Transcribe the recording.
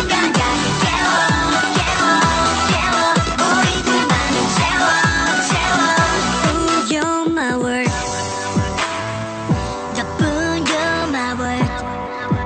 (no speech)